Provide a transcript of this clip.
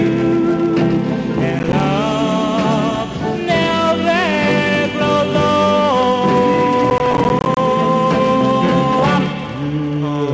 (no speech)